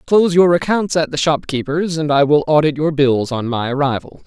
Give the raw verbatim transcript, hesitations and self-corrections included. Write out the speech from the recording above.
Close your accounts at the shopkeepers, and I will audit your bills on my arrival.